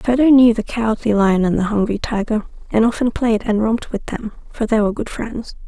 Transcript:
Photo knew the Cowardly Lion and the Hungry Tiger, and often played and romped with them, for they were good friends.